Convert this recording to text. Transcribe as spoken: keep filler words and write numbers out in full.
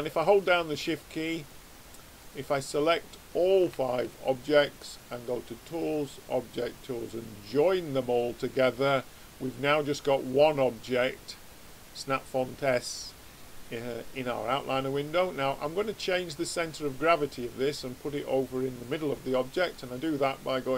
And if I hold down the shift key, if I select all five objects and go to Tools, Object Tools and join them all together, we've now just got one object, SnapFont S, uh, in our outliner window. Now I'm going to change the center of gravity of this and put it over in the middle of the object, and I do that by going